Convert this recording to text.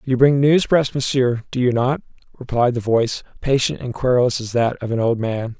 "You bring news for us, monsieur, do you not?" replied the voice, patient and querulous as that of an old man.